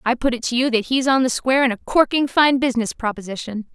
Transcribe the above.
I put it to you that he's on the square and a corking fine business proposition.